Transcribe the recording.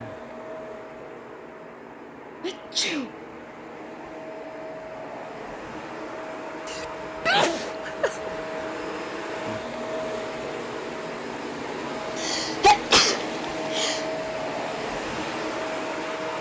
Achoo!